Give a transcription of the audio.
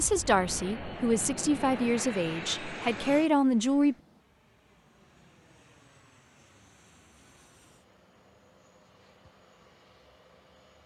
Mrs. Darcy, who was 65 years of age, had carried on the jewelry